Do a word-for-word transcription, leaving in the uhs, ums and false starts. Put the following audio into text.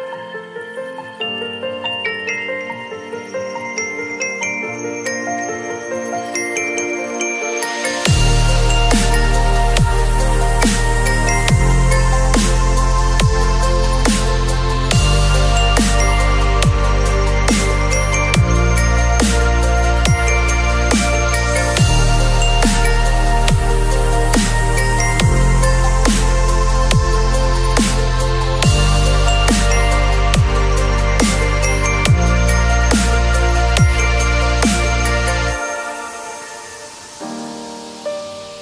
(no speech)